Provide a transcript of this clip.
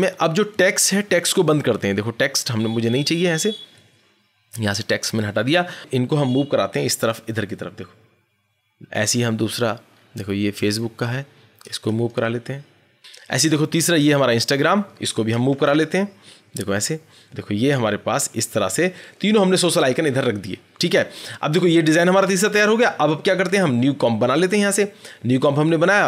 मैं अब जो टेक्स्ट है टेक्स्ट को बंद करते हैं। देखो टेक्स्ट मुझे नहीं चाहिए, ऐसे यहाँ से टेक्स्ट मैंने हटा दिया। इनको हम मूव कराते हैं इस तरफ, इधर की तरफ। देखो ऐसे ही हम दूसरा, देखो ये फेसबुक का है, इसको मूव करा लेते हैं। ऐसे देखो तीसरा ये हमारा इंस्टाग्राम, इसको भी हम मूव करा लेते हैं। देखो ऐसे, देखो ये हमारे पास इस तरह से तीनों हमने सोशल आइकन इधर रख दिए, ठीक है। अब देखो ये डिज़ाइन हमारा तीसरा तैयार हो गया। अब क्या करते हैं, हम न्यू कॉम्प बना लेते हैं। यहाँ से न्यू कॉम्प हमने बनाया,